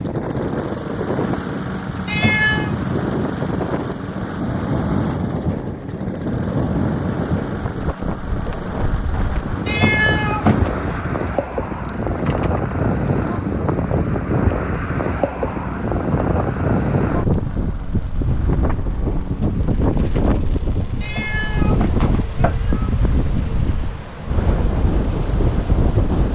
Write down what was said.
(no speech)